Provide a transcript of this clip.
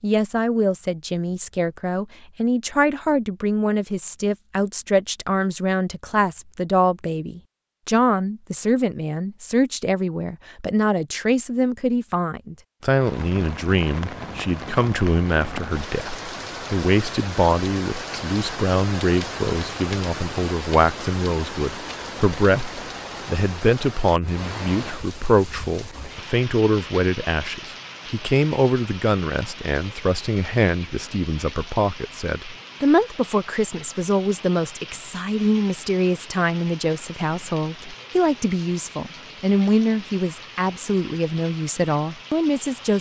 "Yes, I will," said Jimmy Scarecrow, and he tried hard to bring one of his stiff, outstretched arms round to clasp the doll baby. John, the servant man, searched everywhere, but not a trace of them could he find. Silently, in a dream, she had come to him after her death, her wasted body with its loose brown grave clothes giving off an odor of wax and rosewood, her breath that had bent upon him, mute, reproachful, a faint odor of wetted ashes. He came over to the gun rest and, thrusting a hand into Stephen's upper pocket, said, "The month before Christmas was always the most exciting and mysterious time in the Joseph household. He liked to be useful, and in winter he was absolutely of no use at all. You and Mrs. Joseph